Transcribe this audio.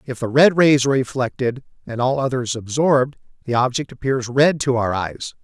If the red rays are reflected and all others absorbed, the object appears red to our eyes.